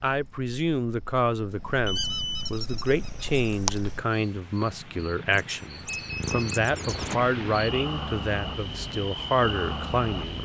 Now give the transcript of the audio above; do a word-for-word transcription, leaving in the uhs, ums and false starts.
I presume the cause of the cramp was the great change in the kind of muscular action, from that of hard riding to that of still harder climbing.